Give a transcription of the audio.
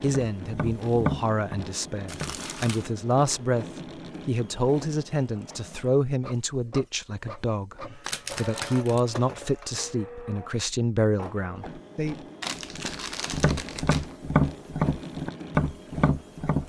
His end had been all horror and despair, and with his last breath, he had told his attendants to throw him into a ditch like a dog, for that he was not fit to sleep in a Christian burial ground.